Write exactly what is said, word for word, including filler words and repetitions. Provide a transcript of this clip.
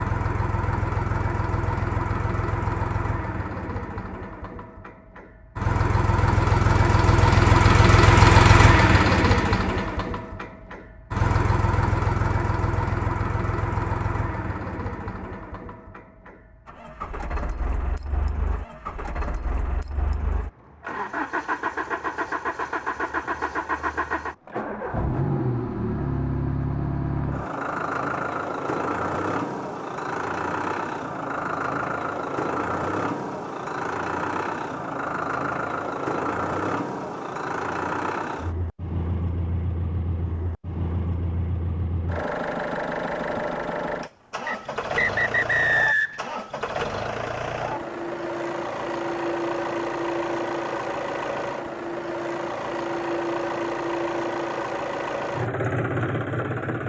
(no speech)